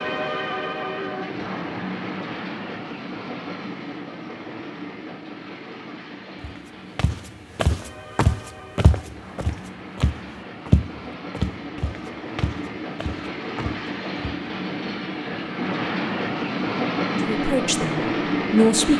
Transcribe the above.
Approach them, nor sweep